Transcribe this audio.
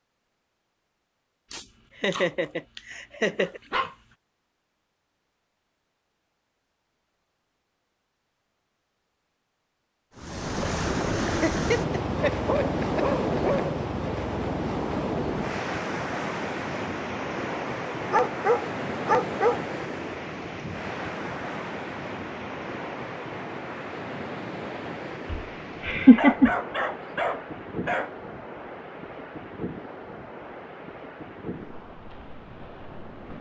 (no speech)